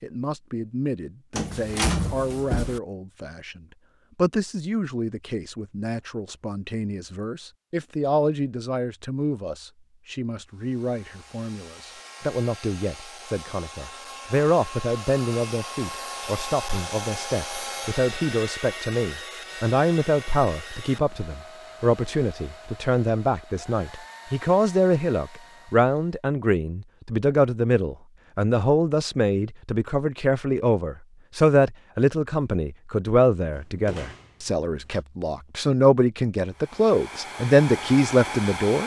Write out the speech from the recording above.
it must be admitted that they are rather old-fashioned. But this is usually the case with natural, spontaneous verse. If theology desires to move us, she must rewrite her formulas. "That will not do yet," said Connachar. "They are off without bending of their feet, or stopping of their step, without heed or respect to me, and I am without power to keep up to them, or opportunity to turn them back this night." He caused there a hillock, round and green, to be dug out of the middle, and the hole thus made to be covered carefully over, so that a little company could dwell there together. The cellar is kept locked, so nobody can get at the clothes, and then the keys left in the door.